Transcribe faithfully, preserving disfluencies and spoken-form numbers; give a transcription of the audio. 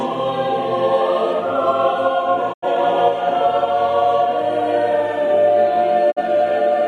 (no speech)